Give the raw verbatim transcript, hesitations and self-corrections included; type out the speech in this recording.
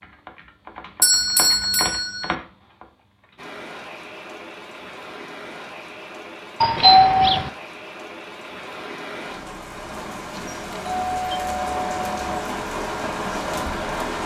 (no speech)